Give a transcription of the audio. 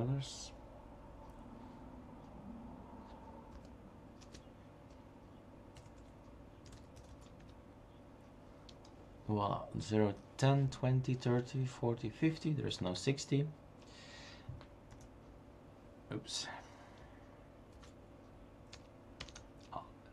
Voila, 0, 10, 20, 30, 40, 50, there's no 60. Oops.